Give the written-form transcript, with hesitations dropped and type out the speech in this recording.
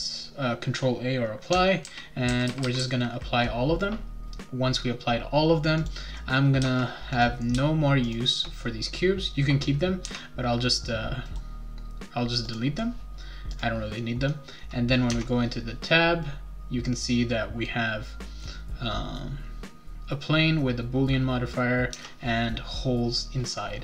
Control A or apply, and we're just gonna apply all of them. Once we applied all of them, I'm gonna have no more use for these cubes. You can keep them, but I'll just delete them. I don't really need them. And then when we go into the tab, you can see that we have a plane with a Boolean modifier and holes inside.